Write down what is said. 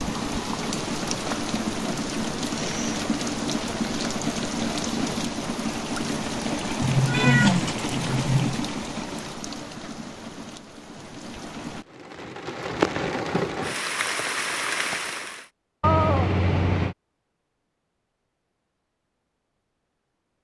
(no speech)